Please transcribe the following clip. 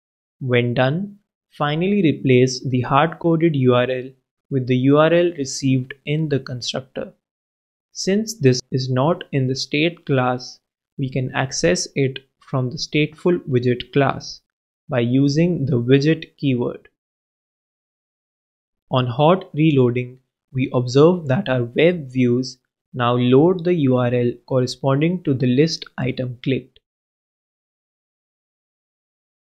When done, finally replace the hard-coded URL with the URL received in the constructor. Since this is not in the state class, we can access it from the stateful widget class by using the widget keyword. On hot reloading, we observe that our web views now load the URL corresponding to the list item clicked.